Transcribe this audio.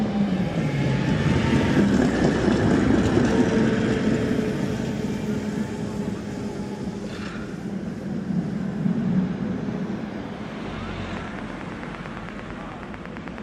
(no speech)